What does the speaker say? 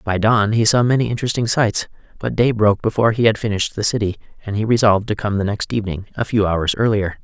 By dawn he saw many interesting sights, but day broke before he had finished the city, and he resolved to come the next evening, a few hours earlier.